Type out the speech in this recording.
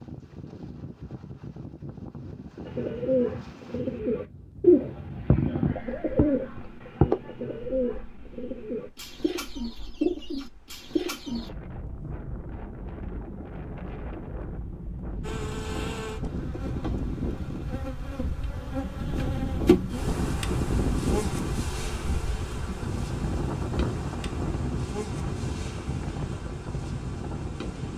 (no speech)